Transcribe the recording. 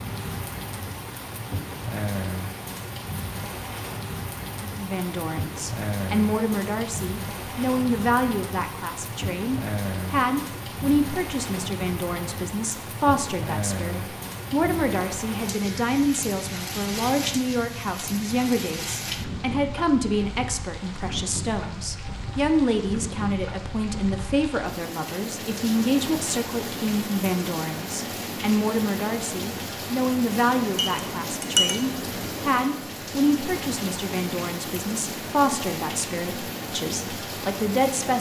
Van Dorrance. And Mortimer Darcy, knowing the value of that class of trade, had, when he purchased Mr. Van Doren's business, fostered that spirit. Mortimer Darcy had been a diamond salesman for a large New York house in his younger days, and had come to be an expert in precious stones. Young ladies counted it a point in the favor of their lovers if the engagement circlet came from Van Doren's, and Mortimer Darcy, knowing the value of that class of trade, had, when he purchased Mr. Van Doren's business, fostered that spirit, which is, like the dead specimen